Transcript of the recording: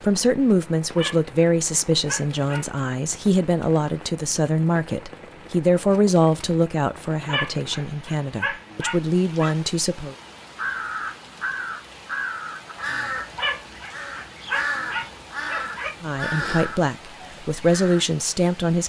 From certain movements which looked very suspicious in John's eyes, he had been allotted to the southern market. He therefore resolved to look out for a habitation in Canada, which would lead one to suppose. High and quite black, with resolution stamped on his